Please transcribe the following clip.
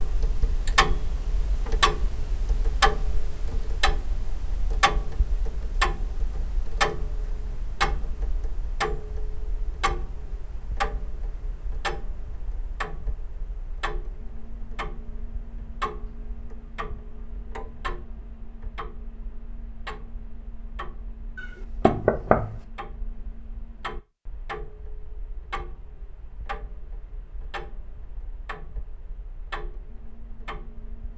(no speech)